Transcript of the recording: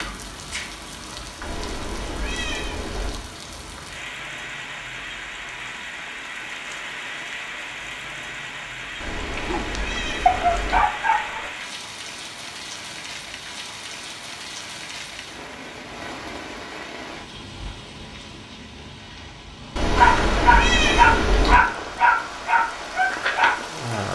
(no speech)